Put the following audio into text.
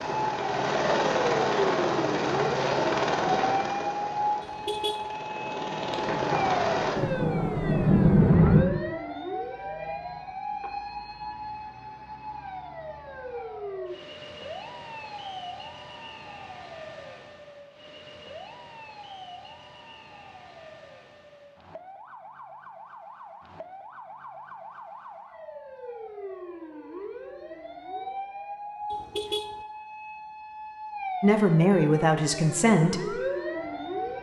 Never marry without his consent.